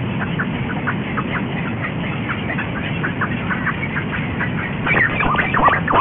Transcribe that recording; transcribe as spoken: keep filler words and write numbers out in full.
(no speech)